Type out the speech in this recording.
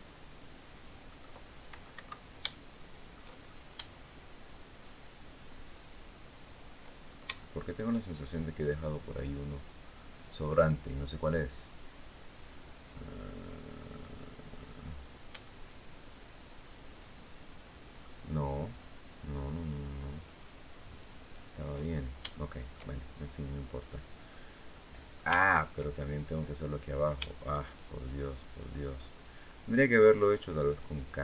Porque tengo la sensación de que he dejado por ahí uno sobrante y no sé cuál es. No. Estaba bien. Ok, bueno, en fin, no importa. Ah, pero también tengo que hacerlo aquí abajo. Ah, por Dios. Tendría que haberlo hecho tal vez con K.